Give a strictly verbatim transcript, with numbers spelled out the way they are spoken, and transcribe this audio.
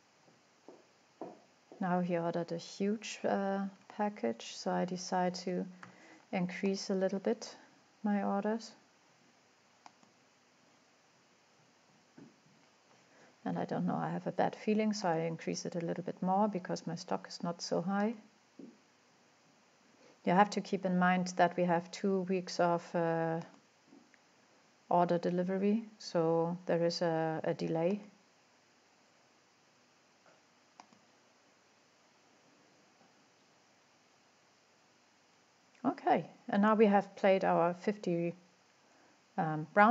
Now he ordered a huge uh, package, so I decide to increase a little bit my orders. And I don't know, I have a bad feeling, so I increase it a little bit more because my stock is not so high. You have to keep in mind that we have two weeks of uh, order delivery, so there is a, a delay. Okay, and now we have played our fifty um, brown